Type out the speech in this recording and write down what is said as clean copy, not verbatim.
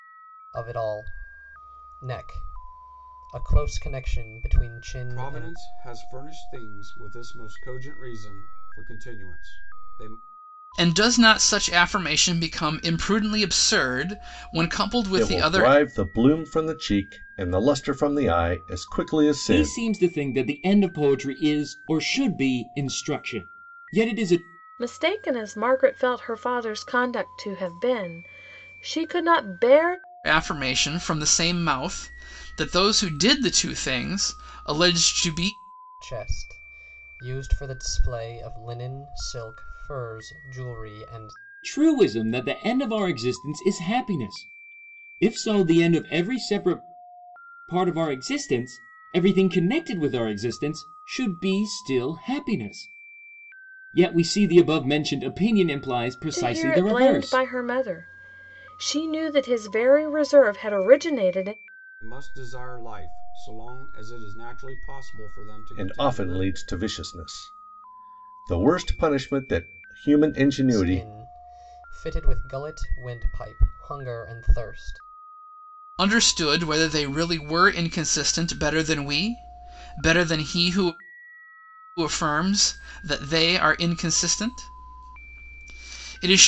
of it all. Neck. A close connection between chin Providence has furnished things with this most cogent reason for continuance. And does not such affirmation become imprudently absurd when coupled with the other... It will drive the bloom from the cheek and the luster from the eye as quickly as sin. He seems to think that the end of poetry is, or should be, instruction. Yet it is a... Mistaken as Margaret felt her father's conduct to have been, she could not bear... affirmation from the same mouth that those who did the two things alleged to be... Chest. Used for the display of linen, silk, furs, jewelry, and... Truism that the end of our existence is happiness. If so, the end of every separate part of our existence, everything connected with our existence, should be still happiness. Yet we see the above-mentioned opinion implies precisely the reverse. Blamed by her mother. She knew that his very reserve had originated in... They must desire life, so long as it is naturally possible for them to... And often leads to viciousness. The worst punishment that human ingenuity... Skin, fitted with gullet, windpipe, hunger, and thirst. Understood whether they really were inconsistent better than we, better than he who affirms that they are inconsistent. It is